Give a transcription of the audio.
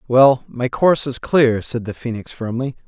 Well, my course is clear, said the Phoenix firmly.